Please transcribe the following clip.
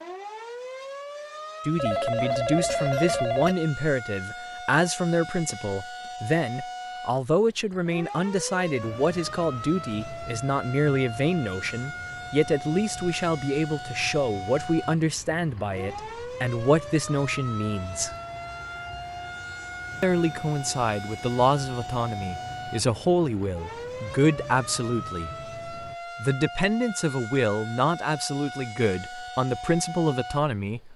duty can be deduced from this one imperative, as from their principle, then, although it should remain undecided what is called duty is not merely a vain notion, yet at least we shall be able to show what we understand by it, and what this notion means. Necessarily coincide with the laws of autonomy is a holy will, good absolutely. The dependence of a will not absolutely good on the principle of autonomy